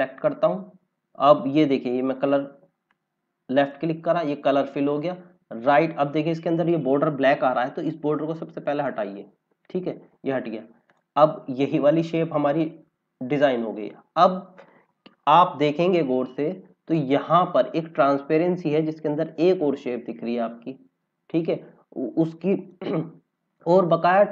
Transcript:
Select करता हूं। अब ये देखिए, ये मैं कलर लेफ्ट क्लिक करा, ये कलर फिल हो गया। राइट, अब देखिए इसके अंदर ये बॉर्डर ब्लैक आ रहा है, तो इस बॉर्डर को सबसे पहले हटाइए। ठीक है, ये हट गया। अब यही वाली शेप हमारी डिजाइन हो गई। अब आप देखेंगे गौर से तो यहाँ पर एक ट्रांसपेरेंसी है जिसके अंदर एक और शेप दिख रही है आपकी। ठीक है, उसकी और बकाया